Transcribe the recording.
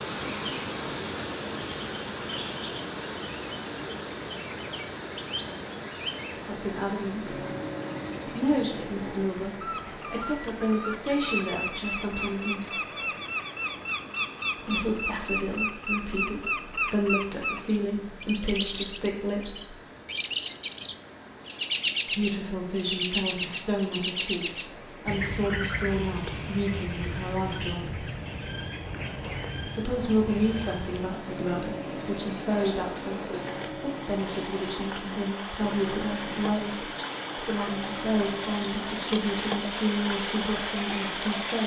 I've been adamant. "No," said Mr. Milburgh, "except that there is a station there which I sometimes use." "Little daffodil!" he repeated, then looked at the ceiling and pinched his thick lips. Beautiful Vision fell as a stone at his feet, and the sword was drawn out, reeking with her lifeblood. Suppose Milburgh knew something about this murder, which is very doubtful, what benefit would it be to him till he put out the light? Mr. Lyne was very fond of distributing the funeral soubriquet in East East Row.